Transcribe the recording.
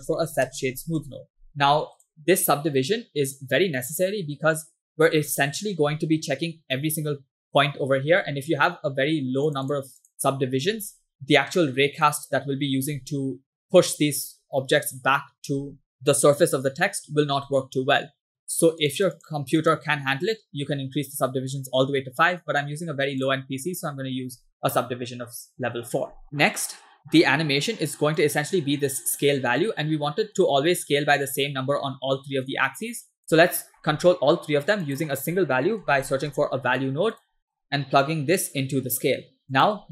for a set shade smooth node. Now, this subdivision is very necessary because we're essentially going to be checking every single point over here. And if you have a very low number of subdivisions, the actual raycast that we'll be using to push these objects back to the surface of the text will not work too well. So if your computer can handle it, you can increase the subdivisions all the way to 5, but I'm using a very low-end PC, so I'm going to use a subdivision of level 4. Next, the animation is going to essentially be this scale value, and we want it to always scale by the same number on all 3 of the axes. So let's control all 3 of them using a single value by searching for a value node and plugging this into the scale. Now